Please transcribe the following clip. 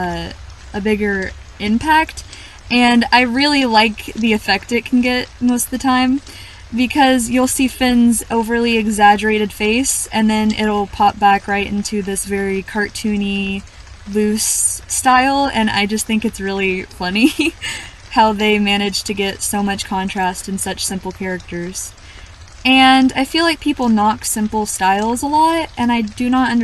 a bigger impact, and I really like the effect it can get most of the time, because you'll see Finn's overly exaggerated face and then it'll pop back right into this very cartoony, loose style, and I just think it's really funny how they manage to get so much contrast in such simple characters. And I feel like people knock simple styles a lot, and I do not understand